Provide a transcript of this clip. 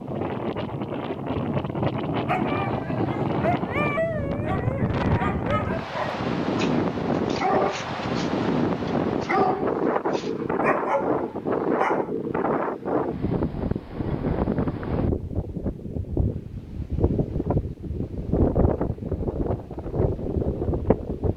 (no speech)